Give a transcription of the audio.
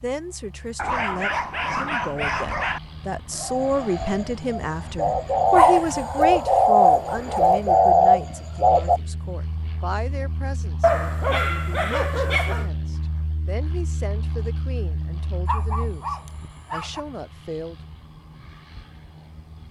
Then Sir Tristram let him go again. That sore repented him after, for he was a great foe unto many good knights of King Arthur's court. By their presence he would be much advanced. Then he sent for the queen and told her the news. I shall not fail